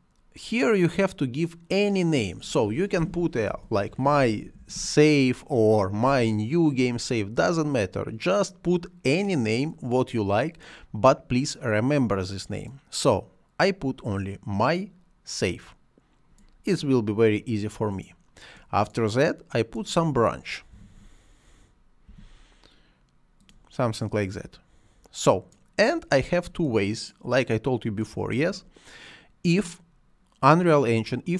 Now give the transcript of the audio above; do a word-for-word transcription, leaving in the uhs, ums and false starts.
Here you have to give any name, so you can put a, like my save or my new game save, doesn't matter, just put any name what you like, but please remember this name. So I put only my save. It will be very easy for me. After that I put some branch, something like that. So, and I have two ways, like I told you before, yes, if Unreal Engine, if